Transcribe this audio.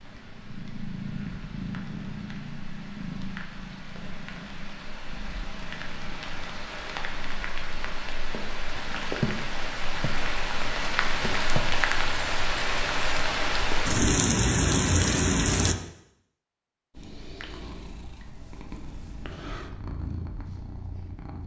(no speech)